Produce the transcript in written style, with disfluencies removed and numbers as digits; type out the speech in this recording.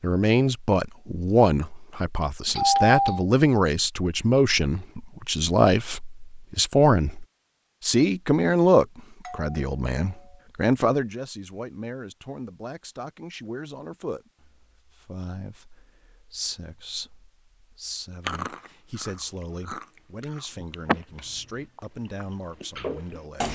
There remains but one hypothesis, that of a living race to which motion, which is life, is foreign. "See, come here and look," cried the old man. "Grandfather Jesse's white mare has torn the black stocking she wears on her foot." 5, 6, 7, he said slowly, wetting his finger and making straight up and down marks on the window ledge.